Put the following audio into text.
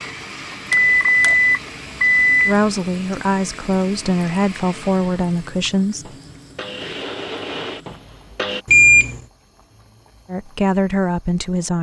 Drowsily, her eyes closed and her head fell forward on the cushions. Gathered her up into his arms.